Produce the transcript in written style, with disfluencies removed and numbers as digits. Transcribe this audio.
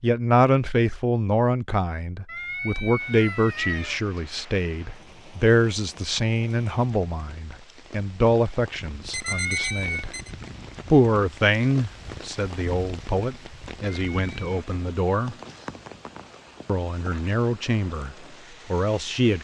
yet not unfaithful nor unkind, with workday virtues surely stayed. Theirs is the sane and humble mind, and dull affections undismayed. "Poor thing," said the old poet, as he went to open the door. In her narrow chamber, or else she had